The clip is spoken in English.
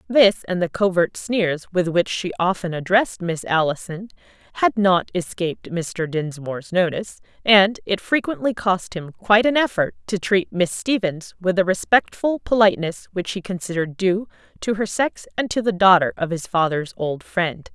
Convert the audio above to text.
This and the covert sneers with which she often addressed Miss Allison had not escaped Mr. Dinsmore's notice, and it frequently cost him quite an effort to treat Miss Stevens with the respectful politeness which he considered due to her sex and to the daughter of his father's old friend.